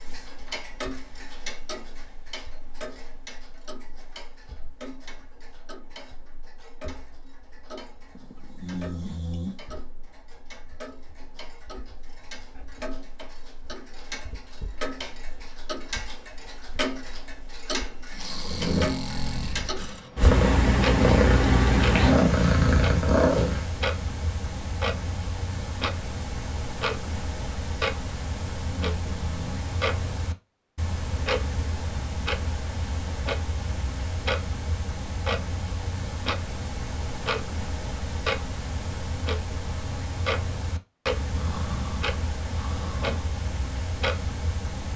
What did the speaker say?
(no speech)